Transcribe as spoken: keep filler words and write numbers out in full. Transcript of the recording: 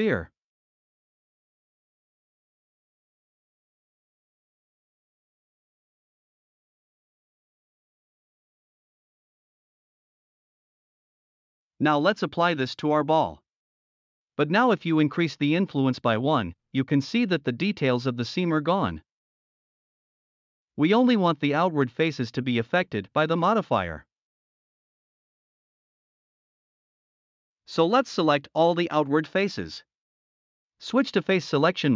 Fear. Now let's apply this to our ball. But now if you increase the influence by one, you can see that the details of the seam are gone. We only want the outward faces to be affected by the modifier. So let's select all the outward faces. Switch to face selection